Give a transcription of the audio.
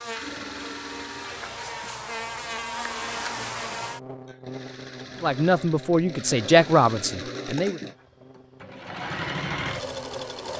Like nothing before you could say Jack Robinson, and they would.